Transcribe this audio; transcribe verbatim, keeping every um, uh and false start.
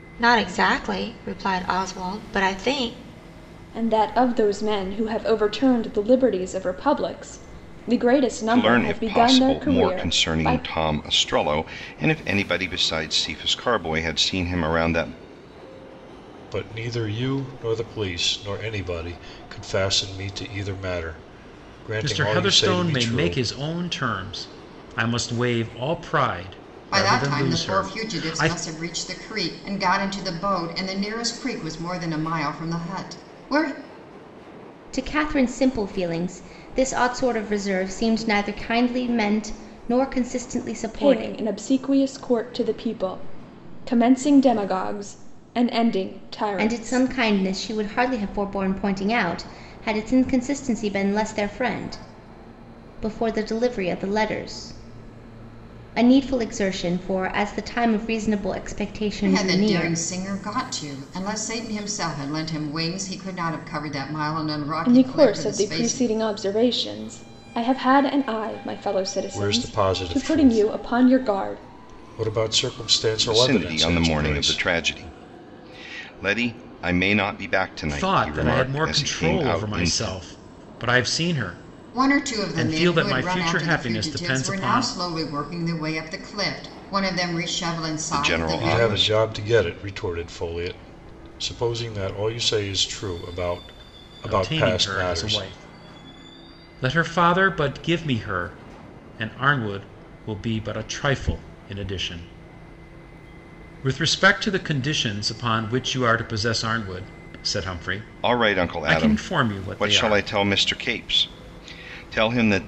"Not exactly," replied Oswald, "but I think—" "And that of those men who have overturned the liberties of republics, the greatest number to learn, have if begun possible, their career more concerning by... Tom Ostrello, and if anybody besides Cephas Carboy had seen him around that..." "But neither you nor the police nor anybody could fasten me to either matter. Granting Mister Heatherstone may true, make his own terms. I must waive all pride. By that time, the four fugitives I... must have reached the creek and got into the boat, and the nearest creek was more than a mile from the hut. Where..." To Catherine's simple feelings, this odd sort of reserve seemed neither kindly meant nor consistently supported. Paying an obsequious court to the people, commencing demagogues, and ending tyrants. And its unkindness she would hardly have forborne pointing out, had its inconsistency been less their friend. Before the delivery of the letters, a needful exertion, for as the time of reasonable expectation drew near, had the daring singer got to, unless Satan himself had lent him wings, he could not have covered that mile on a rocky cliff. In the course of the preceding observations, I have had an eye, my fellow citizens, Where's the positive to putting truth? you upon your guard. What about circumstantial evidence on the morning of the tragedy? "Letty, I may not be back tonight," thought he that I had more control over myself, but I have seen her. One or two of the men who had run after the fugitives were now slowly working their way up the cliff. One of them reached Shovel inside. The general, you have a job to get it, retorted Folliot. "Supposing that all you say is true about about past matters. Let her father but give me her, and Arnwood will be but a trifle in addition. With respect to the conditions upon which you are to possess Arnwood," said Humphrey. "All right, Uncle Adam. I can inform you what, what they shall are. I tell Mister Capes? Tell him that